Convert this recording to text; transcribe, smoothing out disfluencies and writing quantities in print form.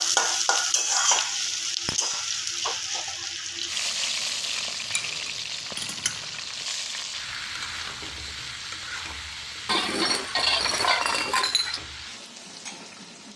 (no speech)